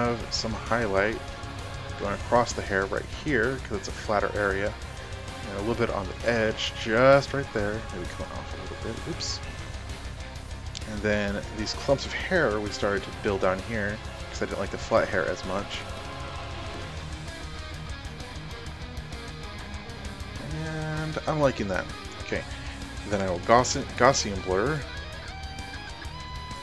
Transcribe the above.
have some highlight going across the hair right here because it's a flatter area, and a little bit on the edge just right there, maybe coming off a little bit, oops. And then these clumps of hair we started to build down here because I didn't like the flat hair as much. And I'm liking that. Okay, then I will Gaussian blur